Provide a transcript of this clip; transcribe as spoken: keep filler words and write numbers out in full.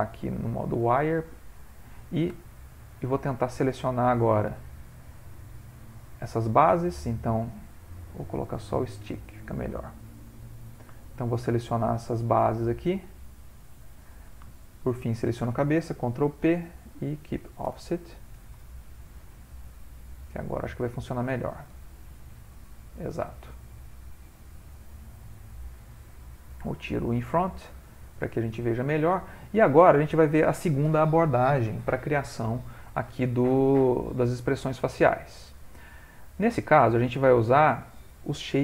aqui no modo Wire e, e vou tentar selecionar agora essas bases. Então vou colocar só o stick, fica melhor. Então vou selecionar essas bases aqui. Por fim, seleciono a cabeça, control P e Keep Offset. Que agora acho que vai funcionar melhor. Exato. Eu tiro o In Front para que a gente veja melhor. E agora a gente vai ver a segunda abordagem para a criação aqui do, das expressões faciais. Nesse caso, a gente vai usar os shapes